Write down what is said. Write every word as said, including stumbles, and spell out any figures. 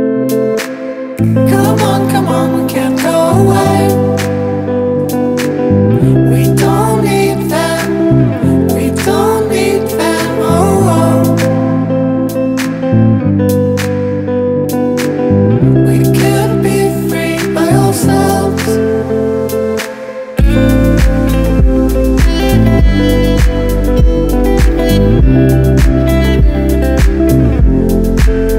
Come on, come on, we can't go away. We don't need them, we don't need them, oh, oh. We could be free by ourselves.